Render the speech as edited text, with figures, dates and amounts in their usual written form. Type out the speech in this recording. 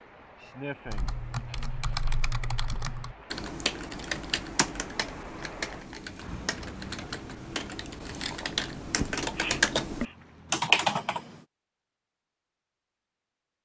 Sniffing.